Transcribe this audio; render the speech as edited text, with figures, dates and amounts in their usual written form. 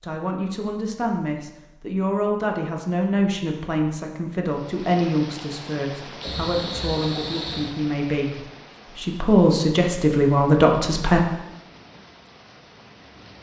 But I want you to understand, miss, that your old daddy has no notion of playing second fiddle to any youngsters first, however tall and good-looking he may be." She paused suggestively while the doctor's pen